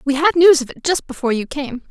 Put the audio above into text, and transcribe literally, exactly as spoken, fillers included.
We had news of it just before you came.